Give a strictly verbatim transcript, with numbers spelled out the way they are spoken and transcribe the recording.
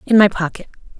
in my pocket.